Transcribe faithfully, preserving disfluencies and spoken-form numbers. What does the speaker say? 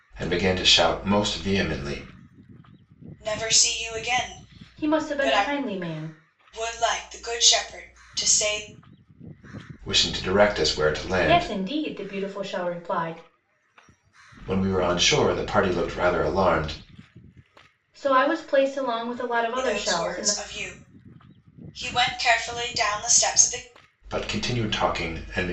and began to shout most vehemently. Never see you again. He must have been but a kindly man. Would like the Good Shepherd to say... Wishing to direct us where to land. Yes, indeed, the beautiful shell replied. When we were on shore, the party looked rather alarmed. So I was placed along with a lot of other shells. Words in the... of you. He went carefully down the steps of the... But continued talking and